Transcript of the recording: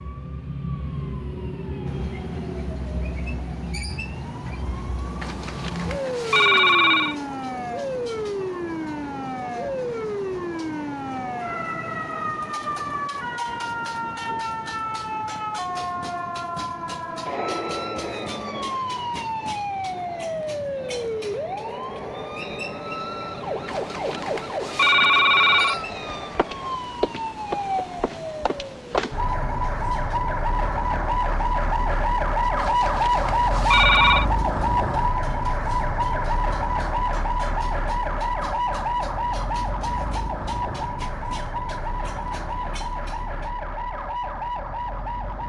(no speech)